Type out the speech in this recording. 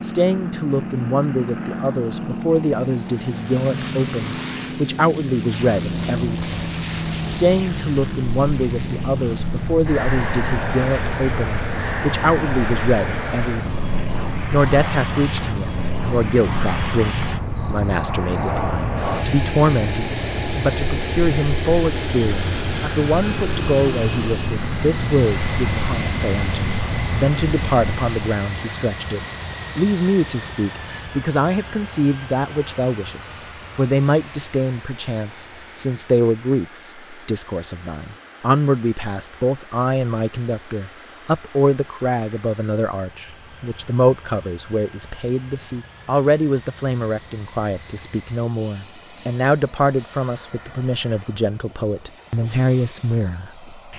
staying to look and wonder with the others before the others did his gullet open, which outwardly was red in every point. Staying to look and wonder with the others before the others did his gullet open, which outwardly was red in every point. Nor death hath reached him yet, nor guilt doth drink, my master made reply, to be tormented, but to procure him full experience. After one put to go away he lifted, this word did Mahomet say unto me. Then to depart upon the ground he stretched it. Leave me to speak, because I have conceived that which thou wishest. For they might disdain perchance, since they were Greeks, discourse of thine. Onward we passed, both I and my conductor, up o'er the crag above another arch, which the moat covers, where is paid the fee. Already was the flame erect and quiet, to speak no more, and now departed from us with the permission of the gentle poet Nilharius Mira.